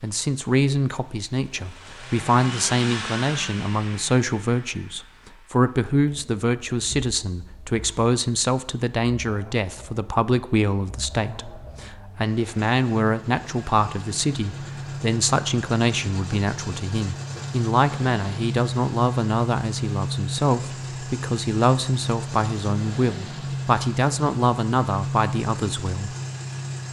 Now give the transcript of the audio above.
And since reason copies nature, we find the same inclination among the social virtues, for it behooves the virtuous citizen to expose himself to the danger of death for the public weal of the state. And if man were a natural part of the city, then such inclination would be natural to him. In like manner he does not love another as he loves himself, because he loves himself by his own will, but he does not love another by the other's will.